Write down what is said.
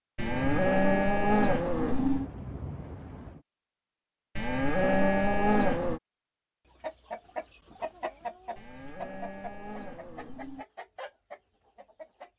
(no speech)